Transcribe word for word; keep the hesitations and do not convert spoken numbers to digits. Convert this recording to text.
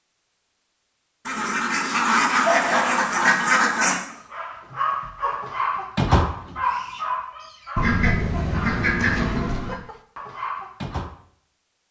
(no speech)